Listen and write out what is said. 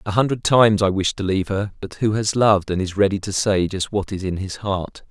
100 times I wish to leave her, but who has loved and is ready to say just what is in his heart?